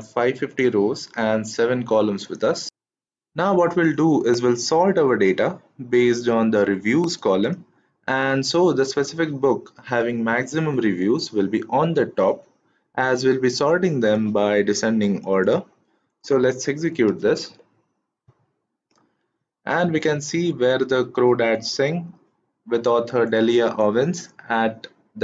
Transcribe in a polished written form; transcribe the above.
550 rows and 7 columns with us. Now what we'll do is we'll sort our data based on the reviews column, and so the specific book having maximum reviews will be on the top, as we'll be sorting them by descending order. So let's execute this, and we can see where the Crawdads Sing with author Delia Owens at